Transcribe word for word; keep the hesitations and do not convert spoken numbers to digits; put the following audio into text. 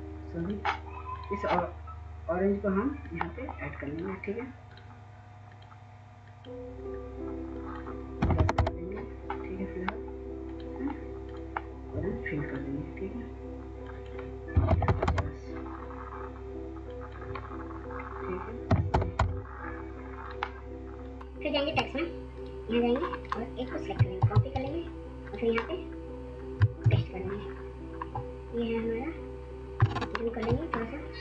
Sorry इस orange को हम यहाँ पे ऐड कर लेंगे, ठीक है, ठीक है, फिलहाल ऑरेंज फिल कर देंगे, ठीक है, ठीक है। फिर जाएंगे टेक्स्ट में, यहाँ जाएंगे और एक को सिलेक्ट करेंगे, कॉपी कर लेंगे और फिर यहाँ पे पेस्ट कर लेंगे। ये है हमारा, जूम कर लेंगे थोड़ा सा।